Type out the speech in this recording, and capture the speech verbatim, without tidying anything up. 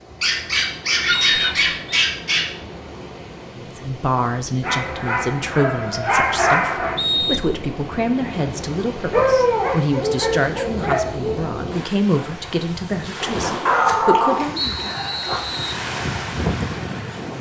and bars and ejectors and trothers and such stuff, with which people crammed their heads to little purpose when he was discharged from the hospital abroad, who came over to get into the electricity, but could not enter.